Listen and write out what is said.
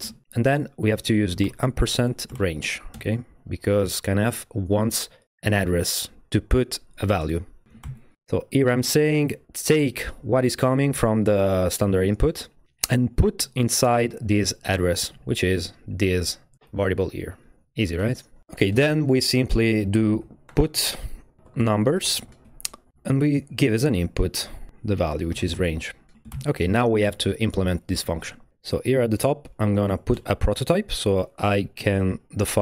that. And then we have to use the ampersand range, okay? Because scanf wants an address to put a value. So here I'm saying take what is coming from the standard input and put inside this address, which is this variable here. Easy, right? Okay, then we simply do put numbers and we give as an input the value, which is range. Okay, now we have to implement this function. So here at the top, I'm gonna put a prototype so I can define